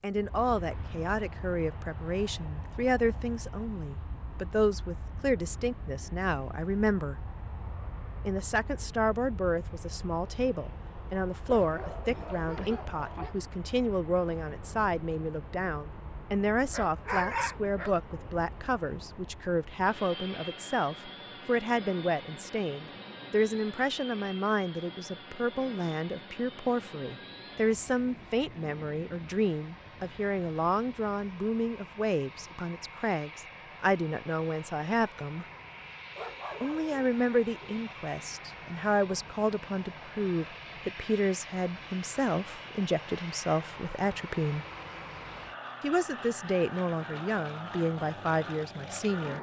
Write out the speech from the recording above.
And in all that chaotic hurry of preparation, 3 other things only, but those with clear distinctness now, I remember. In the second starboard berth was a small table, and on the floor a thick round ink-pot, whose continual rolling on its side made me look down. And there I saw a flat square book with black covers, which curved half open of itself, for it had been wet and stained. There is an impression on my mind that it was a purple land of pure porphyry. There is some faint memory or dream of hearing a long-drawn booming of waves upon its crags. I do not know whence I have them. Only I remember the inquest, and how I was called upon to prove that Peters had himself injected himself with atropine. He was at this date no longer young, being by 5 years my senior,